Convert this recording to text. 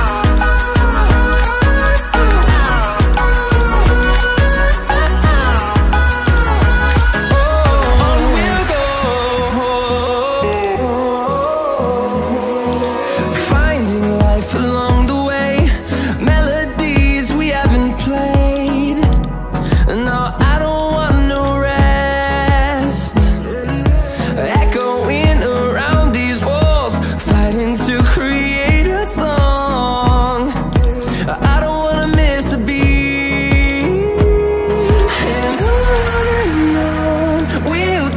(no speech)